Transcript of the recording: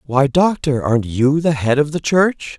Why, Doctor, aren't you the head of the church?